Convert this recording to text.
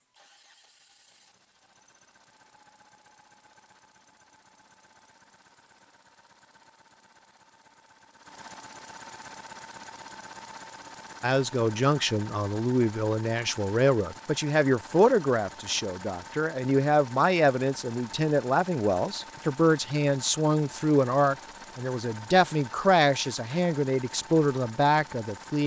Glasgow Junction on the Louisville and Nashville Railroad. But you have your photograph to show, Doctor, and you have my evidence and Lieutenant Laughingwell's. Dr. Bird's hand swung through an arc, and there was a deafening crash as a hand grenade exploded on the back of the fleeing